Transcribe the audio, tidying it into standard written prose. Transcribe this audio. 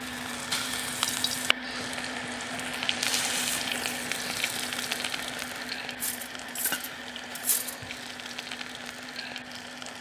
(no speech)